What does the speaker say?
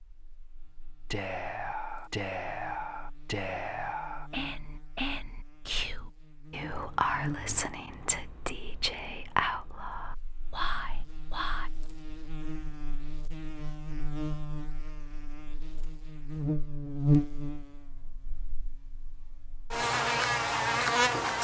NNQ. You are listening to DJ Outlaw. Why?